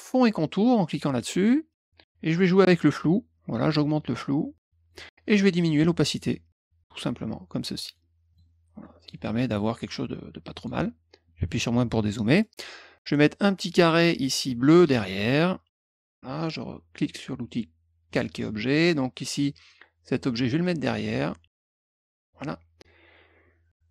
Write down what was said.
fond et contour en cliquant là-dessus, et je vais jouer avec le flou, voilà, j'augmente le flou, et je vais diminuer l'opacité, tout simplement, comme ceci. Voilà, ce qui permet d'avoir quelque chose de pas trop mal. J'appuie sur moins pour dézoomer. Je vais mettre un petit carré ici bleu derrière. Là, je clique sur l'outil calquer objet, donc ici, cet objet, je vais le mettre derrière. Voilà.